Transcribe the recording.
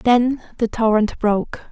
Then the torrent broke.